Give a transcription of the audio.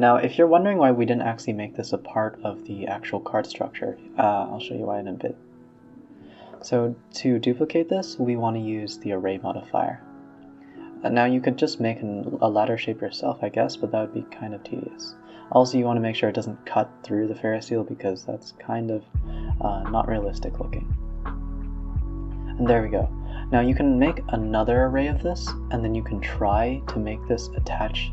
Now, if you're wondering why we didn't actually make this a part of the actual card structure, I'll show you why in a bit. So to duplicate this, we want to use the array modifier. Now you could just make a ladder shape yourself, I guess, but that would be kind of tedious. Also, you want to make sure it doesn't cut through the Ferris wheel because that's kind of not realistic looking. And there we go. Now you can make another array of this, and then you can try to make this attach